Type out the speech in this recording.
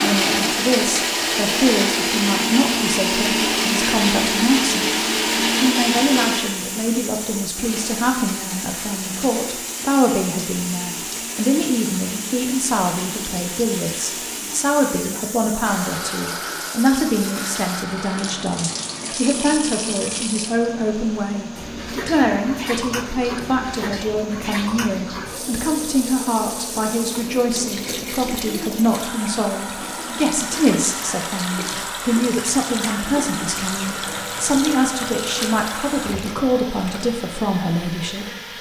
This, for fear that he might not be subject to his conduct and actions. You may well imagine that Lady Lufton was pleased to have him there at Framley Court. Sowerby had been there, and in the evening he and Sowerby had played billiards. Sowerby had won £1 or 2, and that had been the extent of the damage done. He had thanked her for it in his own open way, declaring that he would pay it back to her during the coming year, and comforting her heart by his rejoicing that the property had not been sold. "Yes, it is," said Fanny, who knew that something unpleasant was coming, something as to which she might probably be called upon to differ from her ladyship.